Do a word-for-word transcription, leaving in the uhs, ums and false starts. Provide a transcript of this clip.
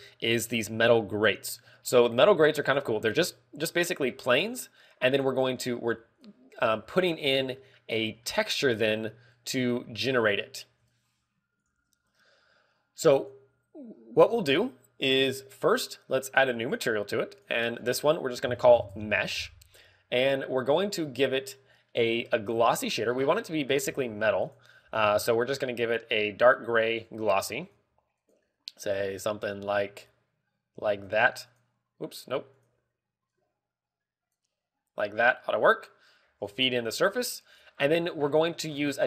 is these metal grates. So the metal grates are kind of cool. They're just, just basically planes, and then we're going to, we're um, putting in a texture then to generate it. So what we'll do is first, let's add a new material to it. And this one we're just going to call mesh. And we're going to give it a, a glossy shader. We want it to be basically metal. Uh, so we're just going to give it a dark gray glossy. Say something like, like that. Oops, nope. Like that ought to work. We'll feed in the surface. And then we're going to use a